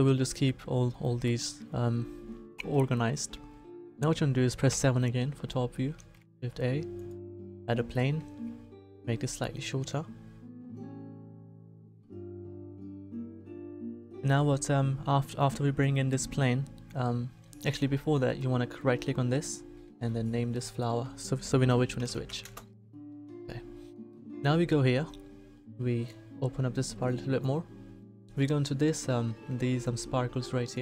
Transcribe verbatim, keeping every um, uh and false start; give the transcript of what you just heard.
we'll just keep all, all these um, organized. Now what you want to do is press seven again for top view, Shift A, add a plane, make this slightly shorter. Now what um, after, after we bring in this plane, um, actually before that you want to right click on this and then name this flower so, so we know which one is which. Okay. Now we go here, we open up this part a little bit more. We go into this, um, these um, sparkles right here.